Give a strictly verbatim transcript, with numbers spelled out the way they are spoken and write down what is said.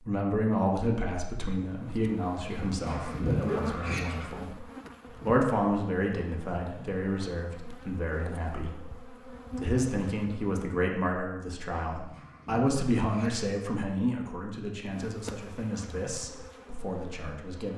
Remembering all that had passed between them, he acknowledged to himself that it was very wonderful. Lord Fawn was very dignified, very reserved, and very unhappy. To his thinking, he was the great martyr of this trial. I was to be hung or saved from hanging according to the chances of such a thing as this, before the charge was given.